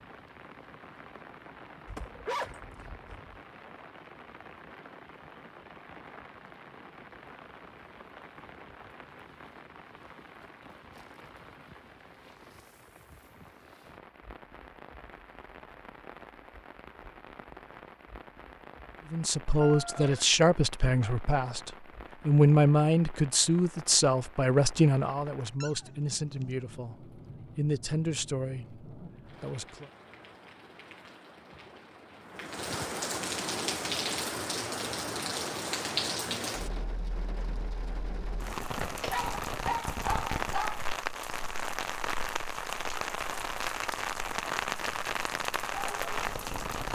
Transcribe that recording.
Even supposed that its sharpest pangs were past, and when my mind could soothe itself by resting on all that was most innocent and beautiful, in the tender story that was close.